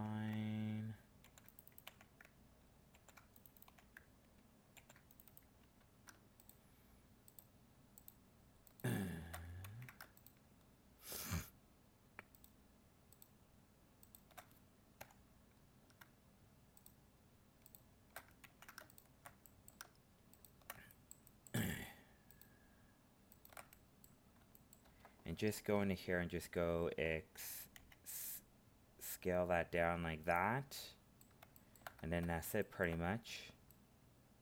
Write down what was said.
And just go into here and just go scale that down like that. And then that's it pretty much.